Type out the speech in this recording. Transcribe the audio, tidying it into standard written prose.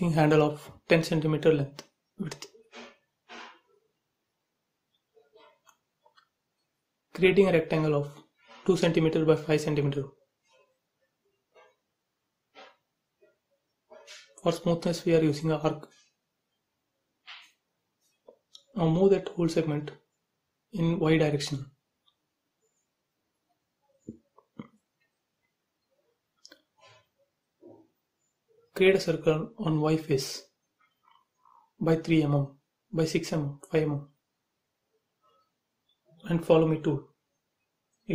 handle of 10 cm length width. Creating a rectangle of 2 cm by 5 cm. For smoothness we are using an arc. Now move that whole segment in Y direction. Create a circle on Y face by 3 mm, by 6 mm, 5 mm and follow me to